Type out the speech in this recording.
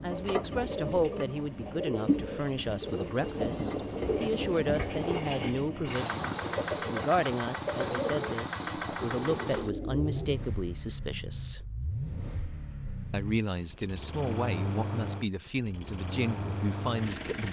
As we expressed a hope that he would be good enough to furnish us with a breakfast, he assured us that he had no provisions, regarding us, as he said this, with a look that was unmistakably suspicious. I realized in a small way what must be the feelings of a jinn who finds that the